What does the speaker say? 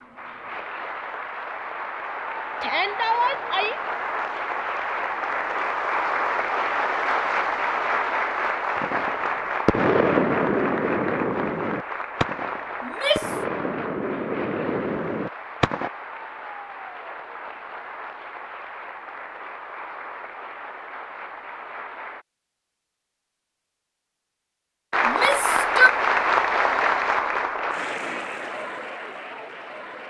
10 towers? Are you? Miss!